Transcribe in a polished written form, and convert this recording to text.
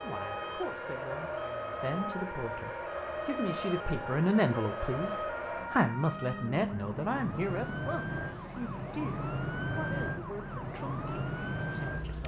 Why, of course they will." Then to the porter, "Give me a sheet of paper and an envelope, please. I must let Ned know that I am here at once. You dear, what is the word for trunky?" she asked herself.